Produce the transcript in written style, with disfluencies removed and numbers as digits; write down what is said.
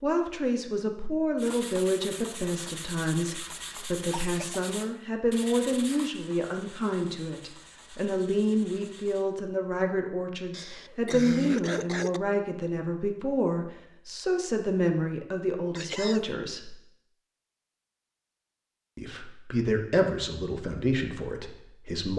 Wild Trees was a poor little village at the best of times, but the past summer had been more than usually unkind to it, and the lean wheat fields and the ragged orchards had been leaner and more ragged than ever before, so said the memory of the oldest villagers. Be there ever so little foundation for it, his